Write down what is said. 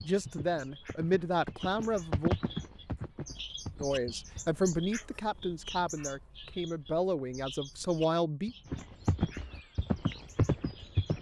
Just then, amid that clamor of noise, and from beneath the captain's cabin there came a bellowing as of some wild beast.